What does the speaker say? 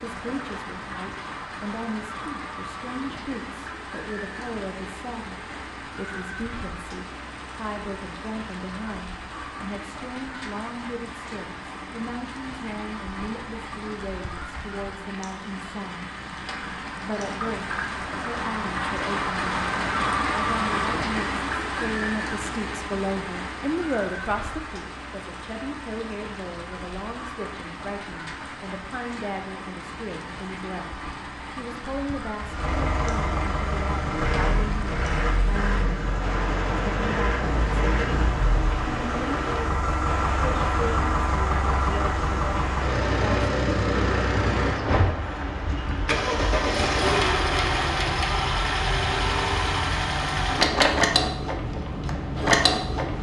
His breeches were tight, and on his feet were strange boots that were the color of his saddle, which was deep in seat, high-built and front and behind, and had strange long-hooded stirrups, the mountains ran in limitless blue waves towards the mountain sun. But at birth, her eyes had opened as on the white mists clearing up the steeps below her. In the road across the creek was a chubby, tow-haired boy with a long switch in his right hand and a pine dagger and a sprig in his left. He was pulling the basket and throwing it into the water, guiding him stepping backwards.